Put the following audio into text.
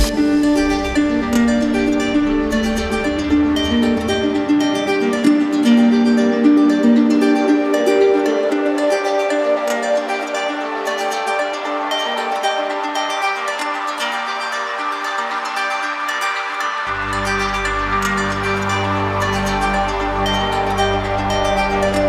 (no speech)